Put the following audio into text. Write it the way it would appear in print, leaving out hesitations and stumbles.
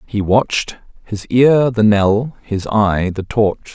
He watched, his ear the knell, his eye the torch,